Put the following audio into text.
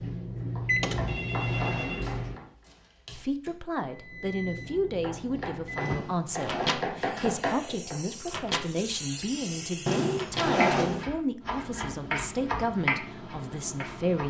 Feet replied that in a few days he would give a final answer, his object in this procrastination being to gain time to inform the officers of the state government of this nefarious